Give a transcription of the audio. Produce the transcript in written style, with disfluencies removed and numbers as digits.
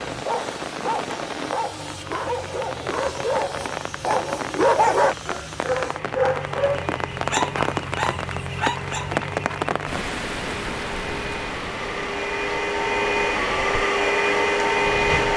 (no speech)